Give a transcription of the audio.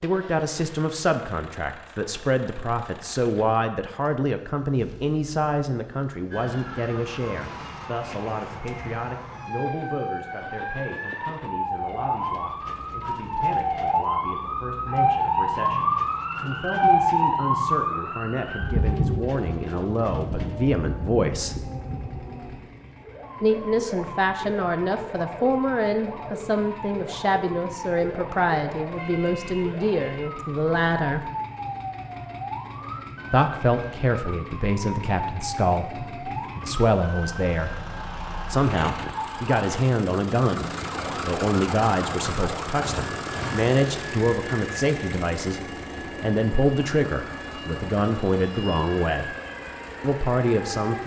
They worked out a system of subcontract that spread the profits so wide that hardly a company of any size in the country wasn't getting a share. Thus, a lot of patriotic, noble voters got their pay from companies in the lobby block and could be panicked by the lobby at the first mention of recession. When Feldman seemed uncertain, Arnett had given his warning in a low but vehement voice. Neatness and fashion are enough for the former, and a something of shabbiness or impropriety would be most endearing to the latter. Doc felt carefully at the base of the captain's skull. The swelling was there. Somehow, he got his hand on a gun, though only guides were supposed to touch them, managed to overcome its safety devices, and then pulled the trigger with the gun pointed the wrong way. A little party of some